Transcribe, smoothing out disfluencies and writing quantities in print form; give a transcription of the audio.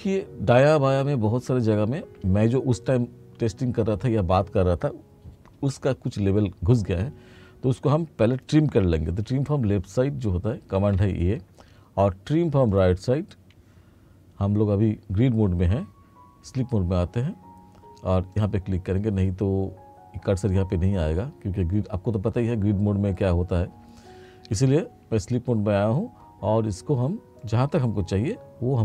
कि दाया बाया में बहुत सारे जगह में मैं जो उस टाइम टेस्टिंग कर रहा था या बात कर रहा था उसका कुछ लेवल घुस गया है, तो उसको हम पहले ट्रिम कर लेंगे। तो ट्रिम फ्रॉम लेफ्ट साइड जो होता है कमांड है ये, और ट्रिम फ्रॉम राइट साइड हम लोग अभी ग्रीन मोड में हैं, स्लिप मोड में आते हैं और यहाँ पे क्लिक करेंगे, नहीं तो कर्सर यहाँ पे नहीं आएगा क्योंकि ग्रीन, आपको तो पता ही है ग्रीन मोड में क्या होता है, इसीलिए मैं स्लिप मोड में आया हूँ और इसको हम जहाँ तक हमको चाहिए वो हम